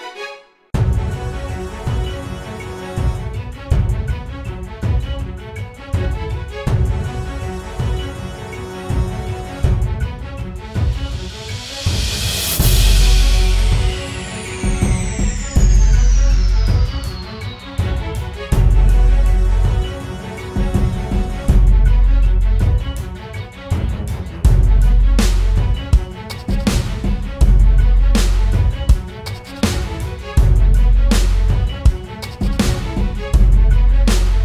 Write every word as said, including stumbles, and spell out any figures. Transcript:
(no speech)